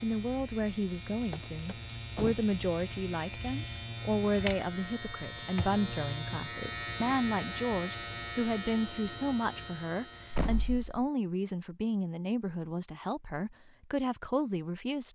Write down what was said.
In the world where he was going soon, were the majority like them, or were they of the hypocrite and bun-throwing classes? A man like George, who had been through so much for her, and whose only reason for being in the neighbourhood was to help her, could have coldly refused